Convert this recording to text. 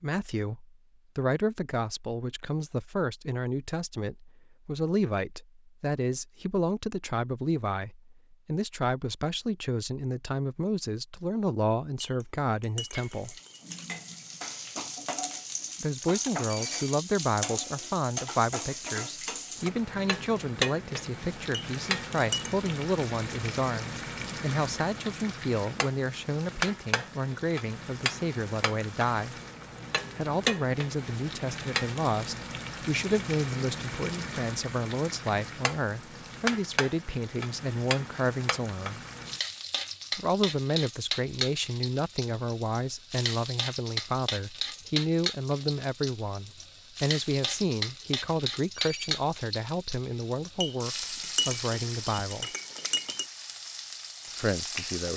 Matthew, the writer of the Gospel which comes the first in our New Testament, was a Levite, that is, he belonged to the tribe of Levi, and this tribe was specially chosen in the time of Moses to learn the law and serve God in his temple. Those boys and girls who love their Bibles are fond of Bible pictures. Even tiny children delight to see a picture of Jesus Christ holding the little ones in his arms, and how sad children feel when they are shown a painting or engraving of the Savior led away to die. Had all the writings of the New Testament been lost, we should have known the most important events of our Lord's life on earth from these faded paintings and worn carvings alone. For although the men of this great nation knew nothing of our wise and loving Heavenly Father, he knew and loved them every one. And as we have seen, he called a Greek Christian author to help him in the wonderful work of writing the Bible. Friends, you see that